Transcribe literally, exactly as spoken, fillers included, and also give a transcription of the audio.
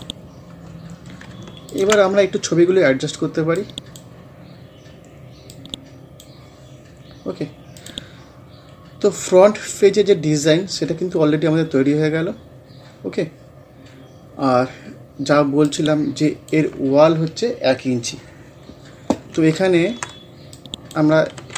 এবার আমরা একটু ছবিগুলো অ্যাডজাস্ট করতে পারি। ওকে, তো ফ্রন্ট পেজে যে ডিজাইন সেটা কিন্তু অলরেডি আমাদের তৈরি হয়ে গেল। ওকে, আর যা বলছিলাম যে এর ওয়াল হচ্ছে এক ইঞ্চি, তো এখানে আমরা